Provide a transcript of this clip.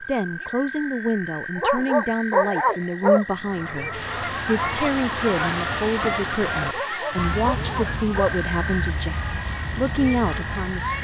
Then, closing the window and turning down the lights in the room behind her, Miss Terry hid in the folds of the curtain and watched to see what would happen to Jack, looking out upon the street.